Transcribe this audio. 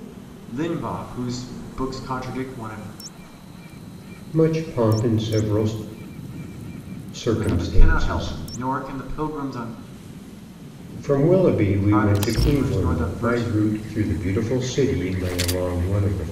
Linbaugh, whose books contradict one another. Much pomp in several circumstances. Cannot help it, nor can the pilgrims on... From Willoughby we went to Cleveland. My route through the beautiful city lay along one of the